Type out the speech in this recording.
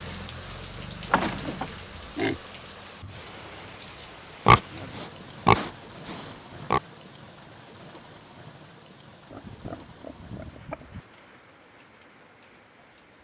(no speech)